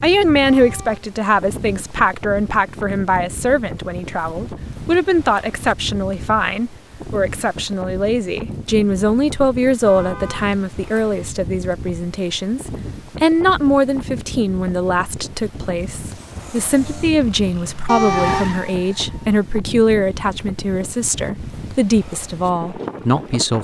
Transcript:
A young man who expected to have his things packed or unpacked for him by a servant when he traveled would have been thought exceptionally fine, or exceptionally lazy. Jane was only 12 years old at the time of the earliest of these representations, and not more than 15 when the last took place. The sympathy of Jane was probably from her age and her peculiar attachment to her sister, the deepest of all. Not be so